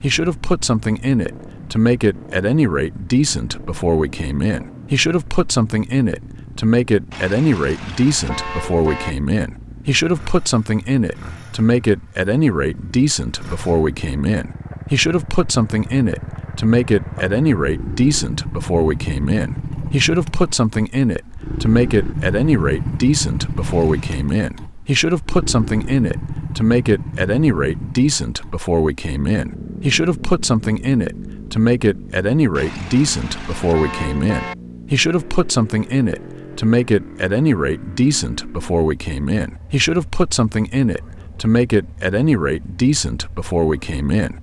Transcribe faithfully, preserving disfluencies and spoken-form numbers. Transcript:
He should have put something in it to make it, at any rate, decent before we came in. He should have put something in it to make it, at any rate, decent before we came in. He should have put something in it to make it, at any rate, decent before we came in. He should have put something in it to make it, at any rate, decent before we came in. He should have put something in it to make it, at any rate, decent before we came in. He should have put something in it to make it, at any rate, decent before we came in. He should have put something in it to make it, at any rate, decent before we came in. He should have put something in it to make it, at any rate, decent before we came in. He should have put something in it to make it, at any rate, decent before we came in.